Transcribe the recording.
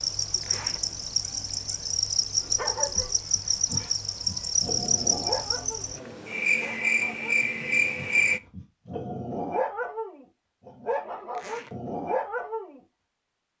(no speech)